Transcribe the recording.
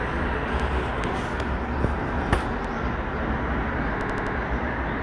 (no speech)